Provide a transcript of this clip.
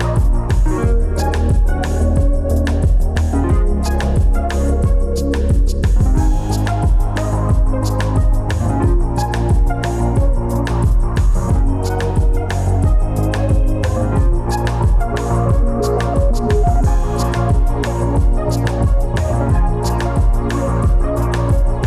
(no speech)